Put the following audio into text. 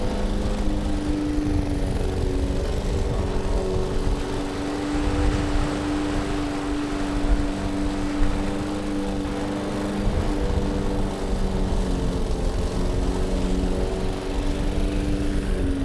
(no speech)